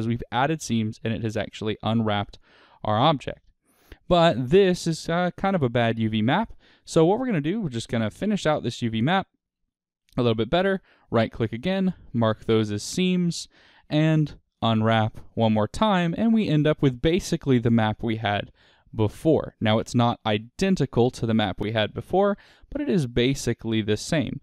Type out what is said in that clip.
we've added seams and it has actually unwrapped our object. But this is kind of a bad UV map. So what we're going to do, we're just going to finish out this UV map a little bit better. Right click again, mark those as seams, and unwrap one more time, and we end up with basically the map we had before. Now it's not identical to the map we had before, but it is basically the same.